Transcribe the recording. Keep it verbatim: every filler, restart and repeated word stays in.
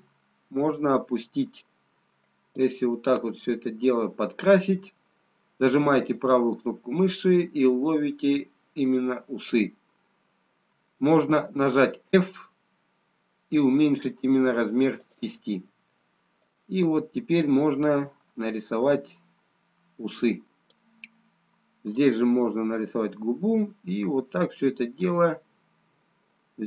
можно опустить. Если вот так вот все это дело подкрасить, зажимаете правую кнопку мыши и ловите именно усы. Можно нажать эф и уменьшить именно размер кисти. И вот теперь можно нарисовать усы. Здесь же можно нарисовать губу. И вот так все это дело